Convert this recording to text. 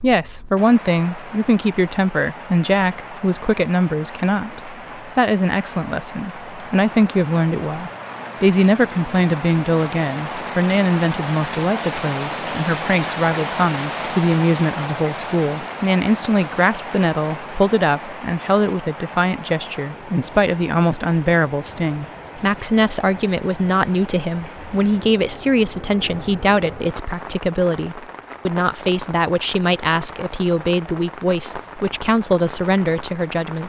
Yes, for one thing, you can keep your temper, and Jack, who is quick at numbers, cannot. That is an excellent lesson, and I think you have learned it well. Daisy never complained of being dull again, for Nan invented the most delightful plays, and her pranks rivaled Tommy's, to the amusement of the whole school. Nan instantly grasped the nettle, pulled it up, and held it with a defiant gesture, in spite of the almost unbearable sting. Maxineff's argument was not new to him. When he gave it serious attention, he doubted its practicability. He would not face that which she might ask if he obeyed the weak voice, which counseled a surrender to her judgment.